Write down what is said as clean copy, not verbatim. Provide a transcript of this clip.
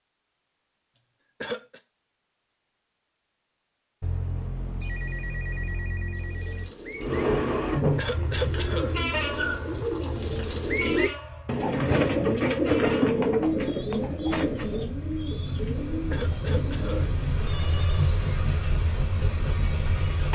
(no speech)